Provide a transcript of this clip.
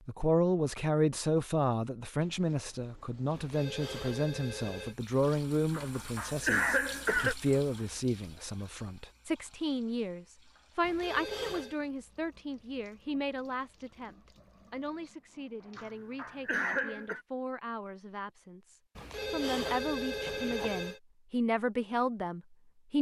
The quarrel was carried so far that the French minister could not venture to present himself at the drawing-room of the princesses for fear of receiving some affront. 16 years. Finally, I think it was during his 13th year, he made a last attempt, and only succeeded in getting retaken at the end of 4 hours of absence. From them ever reached him again. He never beheld them.